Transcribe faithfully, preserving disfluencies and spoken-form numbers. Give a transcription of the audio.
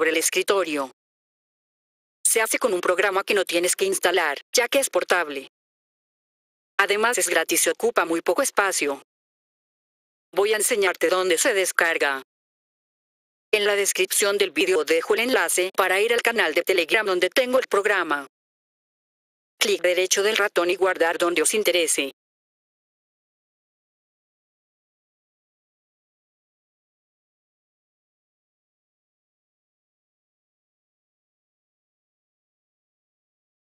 por el escritorio. Se hace con un programa que no tienes que instalar, ya que es portable. Además es gratis y ocupa muy poco espacio. Voy a enseñarte dónde se descarga. En la descripción del vídeo dejo el enlace para ir al canal de Telegram donde tengo el programa. Clic derecho del ratón y guardar donde os interese.